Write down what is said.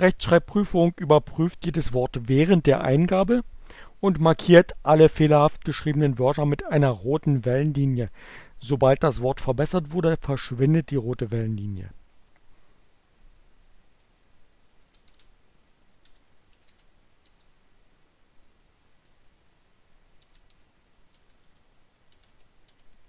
Rechtschreibprüfung überprüft jedes Wort während der Eingabe und markiert alle fehlerhaft geschriebenen Wörter mit einer roten Wellenlinie. Sobald das Wort verbessert wurde, verschwindet die rote Wellenlinie.